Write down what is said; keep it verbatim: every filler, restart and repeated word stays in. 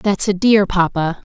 That's a deer, Papa.